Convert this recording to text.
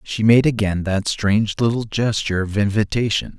She made again that strange little gesture of invitation.